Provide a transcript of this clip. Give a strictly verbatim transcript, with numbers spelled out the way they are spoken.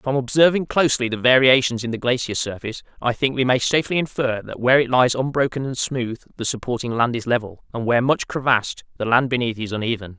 From observing closely the variations in the glacier surface, I think we may safely infer that where it lies unbroken and smooth, the supporting land is level, and where much crevassed, the land beneath is uneven.